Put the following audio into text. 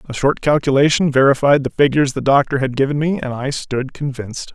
A short calculation verified the figures the doctor had given me, and I stood convinced.